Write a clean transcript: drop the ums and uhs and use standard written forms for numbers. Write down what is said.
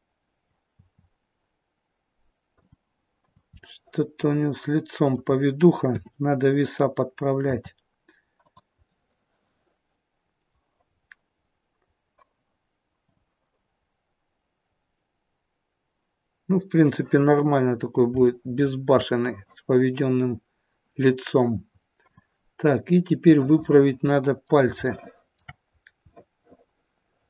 Что-то у него с лицом поведуха. Надо веса подправлять. Ну, в принципе, нормально такой будет, безбашенный, с поведенным лицом. Так, и теперь выправить надо пальцы.